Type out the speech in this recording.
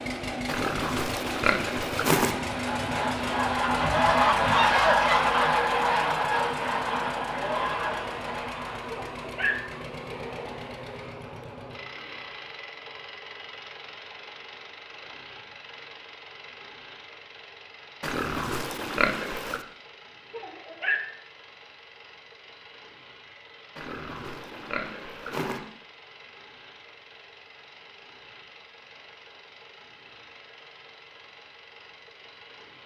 (no speech)